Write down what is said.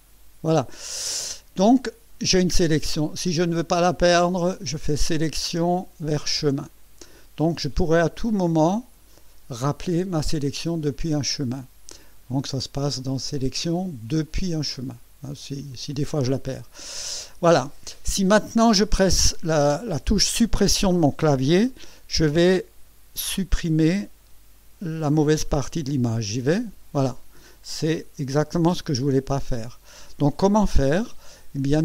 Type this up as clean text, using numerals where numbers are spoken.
Voilà. Donc, j'ai une sélection. Si je ne veux pas la perdre, je fais sélection vers chemin. Donc, je pourrais à tout moment rappeler ma sélection depuis un chemin. Donc, ça se passe dans sélection depuis un chemin. Si des fois je la perds. Voilà. Si maintenant je presse la touche suppression de mon clavier, je vais supprimer la mauvaise partie de l'image. J'y vais. Voilà. C'est exactement ce que je ne voulais pas faire. Donc comment faire? Eh bien,